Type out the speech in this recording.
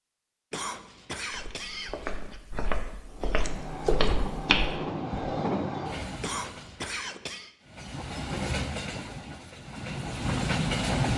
(no speech)